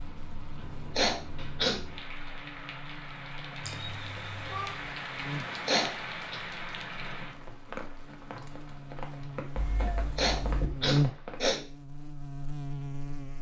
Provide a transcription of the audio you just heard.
(no speech)